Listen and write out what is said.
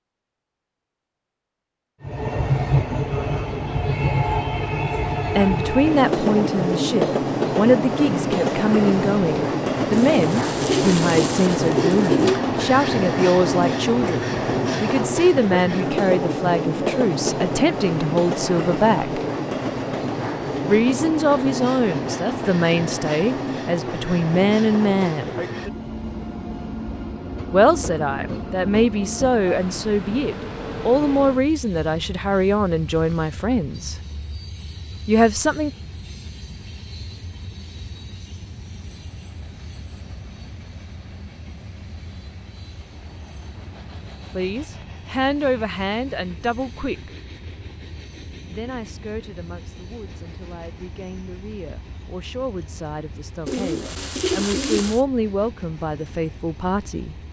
And between that point and the ship, one of the gigs kept coming and going, the men, whom I had seen so gloomy, shouting at the oars like children. We could see the man who carried the flag of truce attempting to hold Silver back. Reasons of his own, that's the mainstay, as between man and man. Well, said I, that may be so, and so be it. All the more reason that I should hurry on and join my friends. You have something... Please, hand over hand and double quick. Then I skirted amongst the woods until I had regained the rear, or shoreward side of the stockade, and was soon warmly welcomed by the faithful party.